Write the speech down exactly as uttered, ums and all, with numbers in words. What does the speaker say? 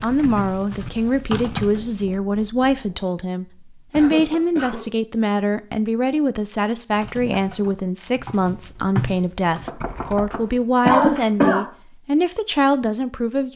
On the morrow the king repeated to his vizir what his wife had told him, and bade him investigate the matter and be ready with a satisfactory answer within six months on pain of death. The court will be wild with envy, and if the child doesn't prove of